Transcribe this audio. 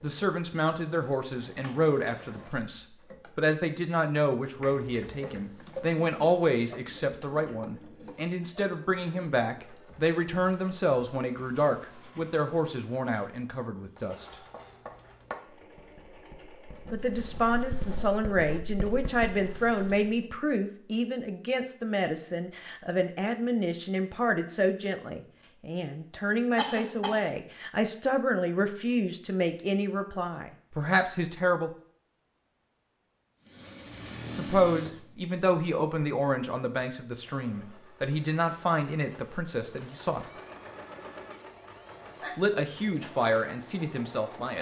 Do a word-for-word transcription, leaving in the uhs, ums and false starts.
The servants mounted their horses and rode after the prince, but as they did not know which road he had taken, they went all ways except the right one, and instead of bringing him back, they returned themselves when it grew dark, with their horses worn out and covered with dust. But the despondence and sullen rage into which I had been thrown made me proof even against the medicine of an admonition imparted so gently, and, turning my face away, I stubbornly refused to make any reply. Perhaps his terrible... Suppose, even though he opened the orange on the banks of the stream, that he did not find in it the princess that he sought, lit a huge fire and seated himself by it,